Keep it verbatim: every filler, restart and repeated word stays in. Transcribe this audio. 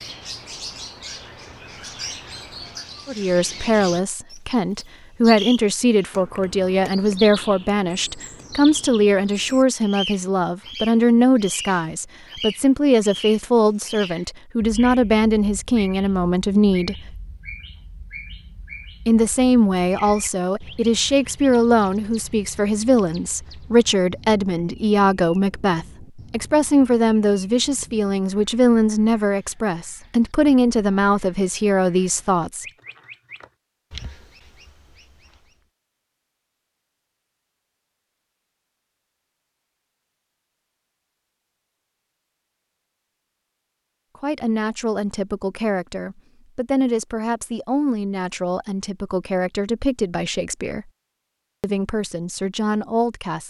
Courtiers Perillus, Kent, who had interceded for Cordelia and was therefore banished, comes to Lear and assures him of his love, but under no disguise, but simply as a faithful old servant who does not abandon his king in a moment of need. In the same way, also, it is Shakespeare alone who speaks for his villains, Richard, Edmund, Iago, Macbeth, expressing for them those vicious feelings which villains never express, and putting into the mouth of his hero these thoughts. Quite a natural and typical character, but then it is perhaps the only natural and typical character depicted by Shakespeare. Living person, Sir John Oldcastle,